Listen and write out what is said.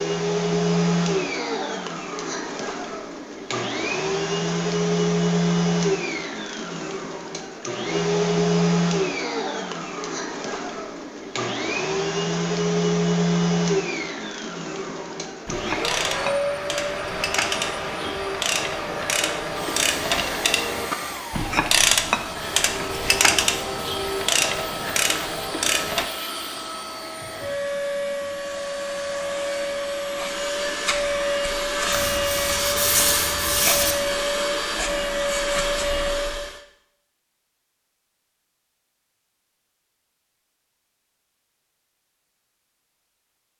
(no speech)